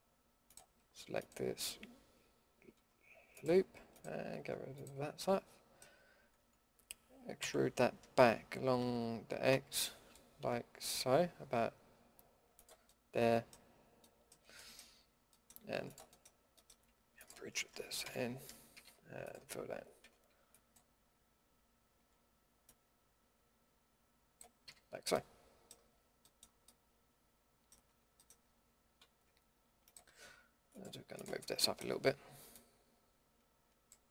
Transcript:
Select this loop and get rid of that side. Extrude that back along the X like so, about there, and bridge this in and fill that. Like so. And we're going to move this up a little bit.